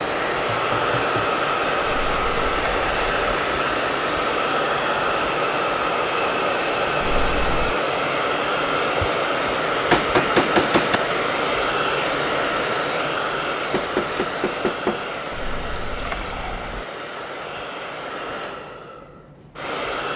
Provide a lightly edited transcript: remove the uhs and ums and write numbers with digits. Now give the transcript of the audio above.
(no speech)